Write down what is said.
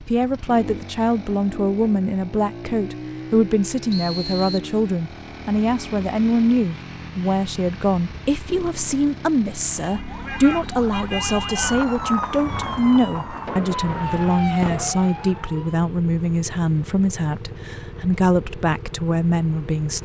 Pierre replied that the child belonged to a woman in a black coat who had been sitting there with her other children, and he asked whether anyone knew where she had gone. "If you have seen amiss, sir, do not allow yourself to say what you don't know." The adjutant with the long hair sighed deeply without removing his hand from his hat and galloped back to where men were being